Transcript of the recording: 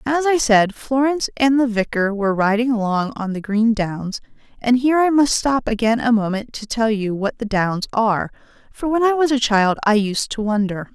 As I said, Florence and the vicar were riding along on the green downs, and here I must stop again a moment to tell you what the downs are, for when I was a child I used to wonder.